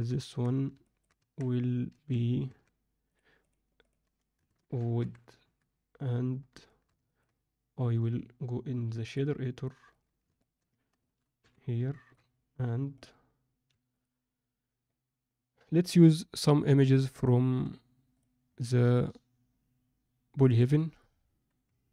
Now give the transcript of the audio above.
This one will be wood, and I will go in the shader editor here, and let's use some images from the Polyheaven.